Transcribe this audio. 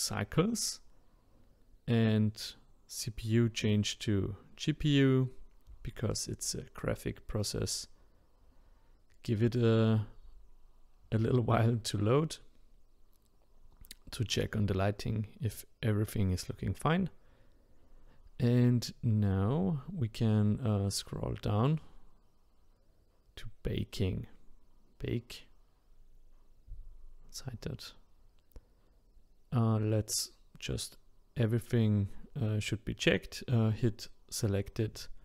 cycles, and CPU change to GPU because it's a graphic process. Give it a little while to load to check on the lighting if everything is looking fine. And now we can scroll down to baking. Bake. Let's hide that. Let's just, everything should be checked. Hit selected